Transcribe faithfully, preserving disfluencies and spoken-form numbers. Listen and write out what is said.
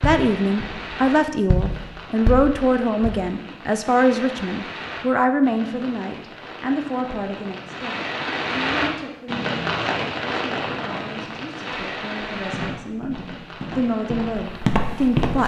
That evening, I left Ewell and rode toward home again, as far as Richmond, where I remained for the night and the forepart of the next day. And I took the residence in London, the Northern Road, thinking, but